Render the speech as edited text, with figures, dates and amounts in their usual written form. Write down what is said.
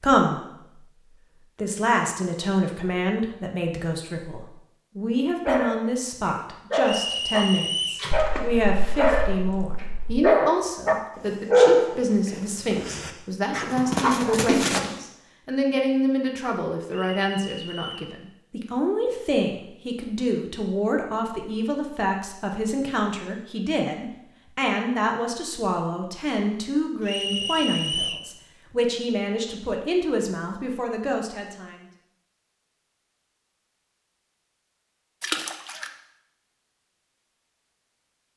Come." This last in a tone of command that made the ghost ripple. "We have been on this spot just 10 minutes. We have 50 more. You know also that the chief business of the Sphinx was that of asking people questions, and then getting them into trouble if the right answers were not given. The only thing he could do to ward off the evil effects of his encounter he did, and that was to swallow 10 2-grain quinine pills, which he managed to put into his mouth before the ghost had time.